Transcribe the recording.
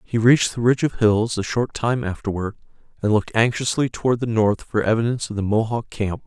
He reached the ridge of hills a short time afterward and looked anxiously toward the north for evidence of the Mohawk camp.